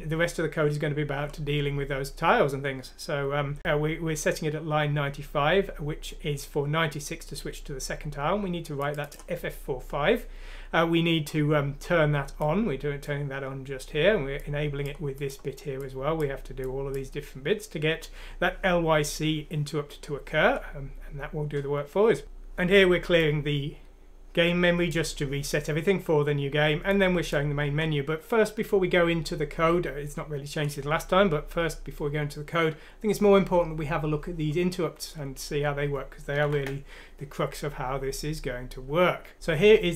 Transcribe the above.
The rest of the code is going to be about dealing with those tiles and things. So we're setting it at line 95, which is for 96 to switch to the second tile. And we need to write that to FF45. We need to turn that on. We're turning that on just here, and we're enabling it with this bit here as well. We have to do all of these different bits to get that LYC interrupt to occur, and that will do the work for us. And here we're clearing the game memory just to reset everything for the new game, and then we're showing the main menu. But first, before we go into the code, it's not really changed since last time, but first before we go into the code, I think it's more important that we have a look at these interrupts and see how they work, because they are really the crux of how this is going to work. So here is